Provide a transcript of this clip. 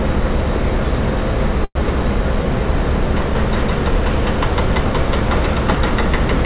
(no speech)